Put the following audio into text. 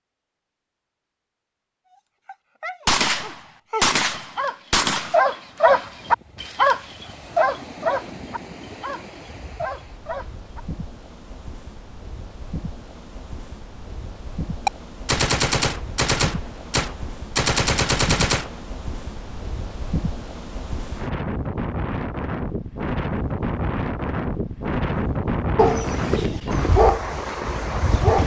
(no speech)